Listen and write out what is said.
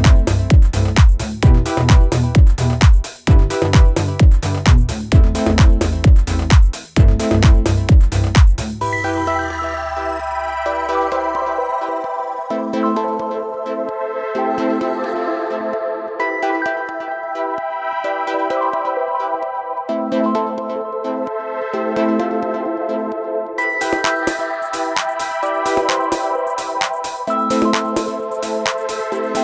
(no speech)